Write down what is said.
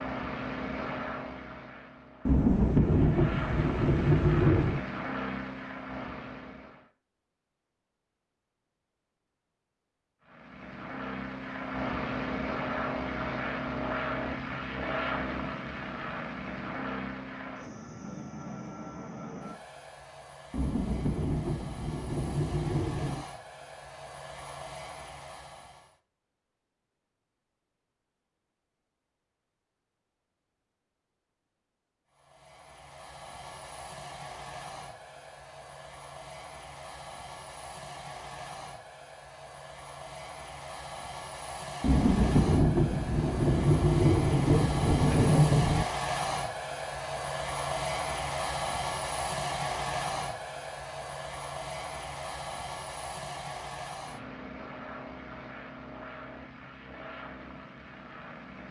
(no speech)